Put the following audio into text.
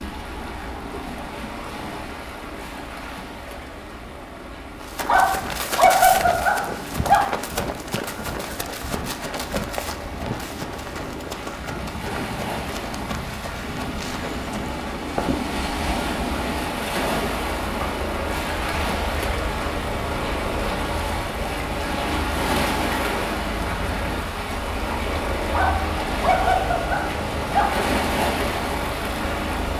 (no speech)